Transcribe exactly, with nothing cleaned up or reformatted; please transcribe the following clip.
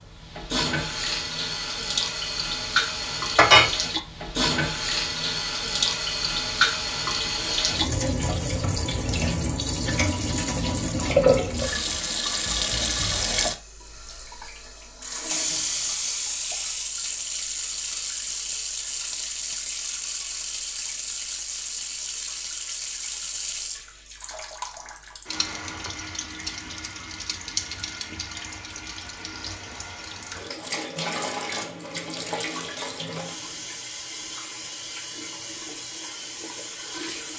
(no speech)